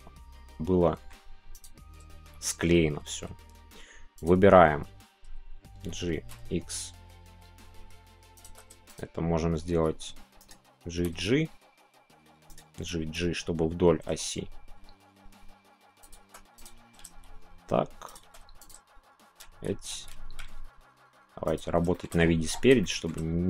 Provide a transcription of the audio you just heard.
было склеено все. Выбираем GX. Это можем сделать GG, чтобы вдоль оси. Так. Давайте работать на виде спереди, чтобы